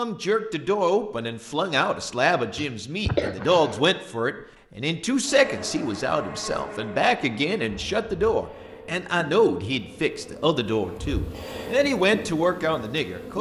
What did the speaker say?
Tom jerked the door open and flung out a slab of Jim's meat, and the dogs went for it, and in 2 seconds he was out himself and back again and shut the door. And I knowed he'd fixed the other door too. Then he went to work on the nigger.